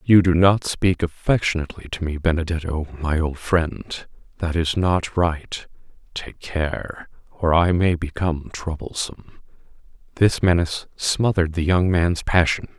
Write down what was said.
You do not speak affectionately to me, Benedetto, my old friend. That is not right. Take care, or I may become troublesome." This menace smothered the young man's passion,